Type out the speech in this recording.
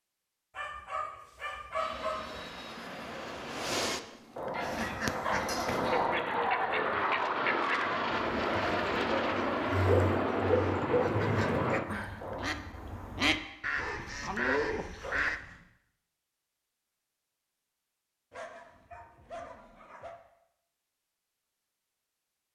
(no speech)